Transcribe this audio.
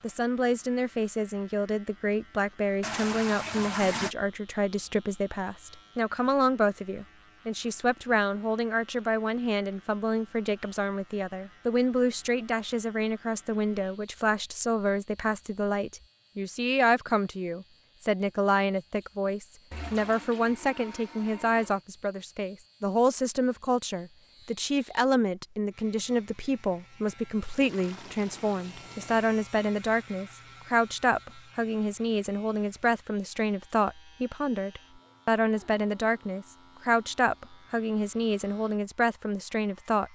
The sun blazed in their faces and gilded the great blackberries trembling out from the hedge which Archer tried to strip as they passed. "Now come along, both of you." And she swept round, holding Archer by one hand and fumbling for Jacob's arm with the other. The wind blew straight dashes of rain across the window, which flashed silver as they passed through the light. "You see, I've come to you," said Nikolai in a thick voice, never for 1 second taking his eyes off his brother's face. "The whole system of culture, the chief element in the condition of the people, must be completely transformed." He sat on his bed in the darkness, crouched up, hugging his knees and holding his breath from the strain of thought. He pondered. Sat on his bed in the darkness, crouched up, hugging his knees and holding his breath from the strain of thought.